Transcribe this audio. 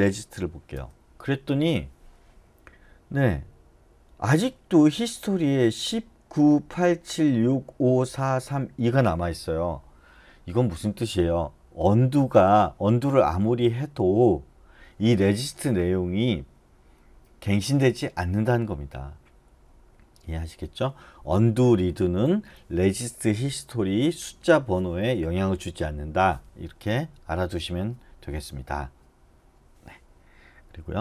레지스트를 볼게요. 그랬더니 네, 아직도 히스토리에 198765432가 남아있어요. 이건 무슨 뜻이에요? 언두를 아무리 해도 이 레지스트 내용이 갱신되지 않는다는 겁니다. 이해하시겠죠? 언두 리드는 레지스트 히스토리 숫자 번호에 영향을 주지 않는다. 이렇게 알아두시면 되겠습니다. 네. 그리고요.